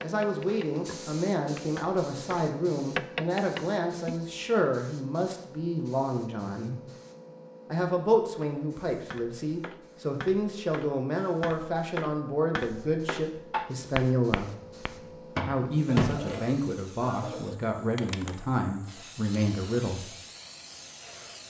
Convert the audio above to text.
As I was waiting, a man came out of a side room, and at a glance I was sure he must be Long John. "I have a boatswain who pipes," lives he, "so things shall go man-o'-war fashion on board the good ship Hispaniola." How even such a banquet of bosh was got ready in the time remained a riddle.